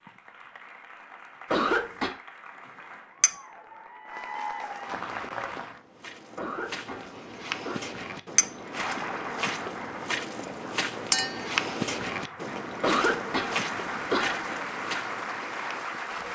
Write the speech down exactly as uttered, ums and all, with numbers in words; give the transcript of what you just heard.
(no speech)